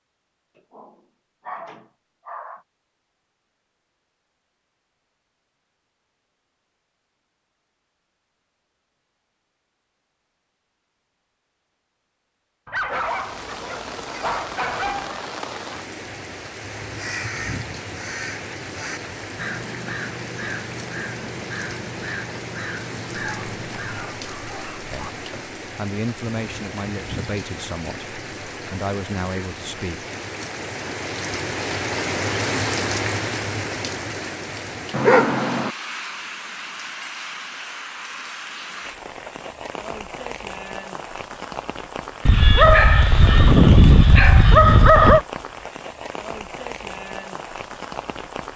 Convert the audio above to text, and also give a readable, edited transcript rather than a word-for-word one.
and the inflammation of my lips abated somewhat, and I was now able to speak.